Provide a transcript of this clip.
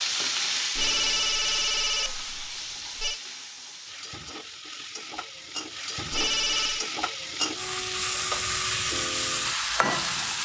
(no speech)